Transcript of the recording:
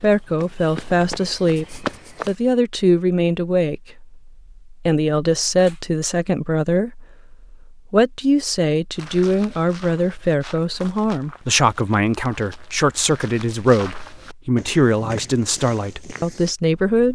Ferko fell fast asleep, but the other two remained awake. And the eldest said to the second brother, "What do you say to doing our brother Ferko some harm?" The shock of my encounter short-circuited his robe. He materialized in the starlight. "About this neighborhood?"